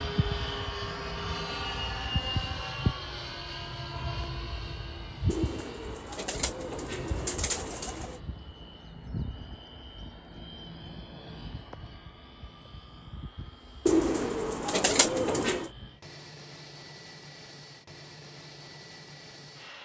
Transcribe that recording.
(no speech)